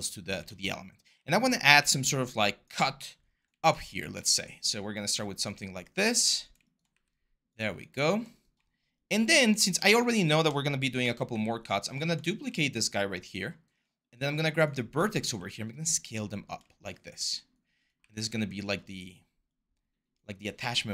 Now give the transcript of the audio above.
to the element. And I want to add some sort of like cut up here, let's say. So we're going to start with something like this. There we go. And then since I already know that we're going to be doing a couple more cuts, I'm going to duplicate this guy right here. And then I'm going to grab the vertex over here. I'm going to scale them up like this. And this is going to be like the attachment